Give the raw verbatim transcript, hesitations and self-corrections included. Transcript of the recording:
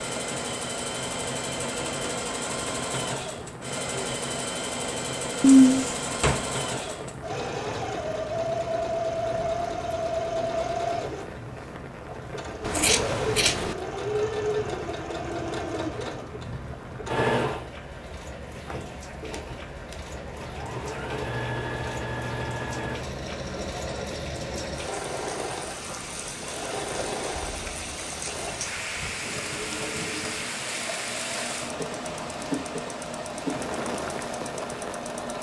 (no speech)